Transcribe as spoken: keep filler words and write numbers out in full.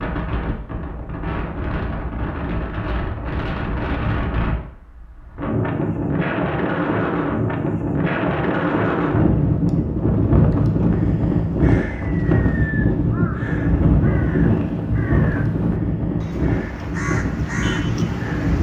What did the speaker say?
(no speech)